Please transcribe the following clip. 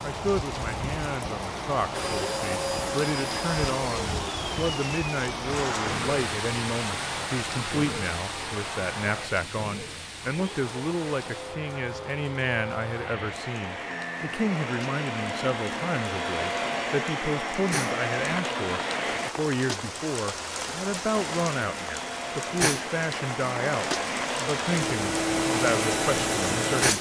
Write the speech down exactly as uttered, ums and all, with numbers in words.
I stood with my hands on the cock, so to speak, ready to turn it on and flood the midnight world with light at any moment. He's complete now, with that knapsack on, and looked as little like a king as any man I had ever seen. The king had reminded me several times of late that the postponement I had asked for, four years before, had about run out now. The foolish fashion die out, but thinking, without the question, certain